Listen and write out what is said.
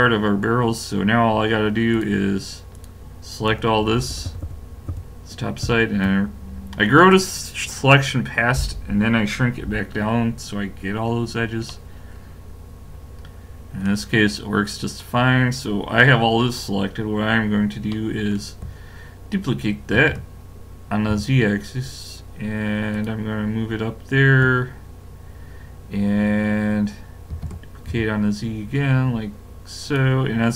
part of our barrels. So now all I got to do is select all this top side, and I grow this selection past, and then I shrink it back down so I get all those edges. In this case it works just fine. So I have all this selected. What I'm going to do is duplicate that on the Z-axis, and I'm going to move it up there and duplicate on the Z again like so, and that's